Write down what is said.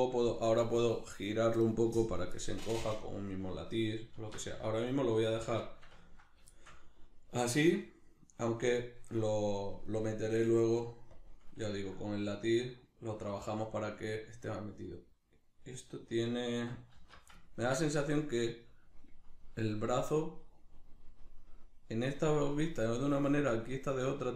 Ahora puedo girarlo un poco para que se encoja con un mismo latir, lo que sea. Ahora mismo lo voy a dejar así, aunque lo meteré luego, ya digo, con el latir lo trabajamos para que esté más metido. Esto tiene... me da la sensación que el brazo en esta vista es de una manera, aquí está de otra.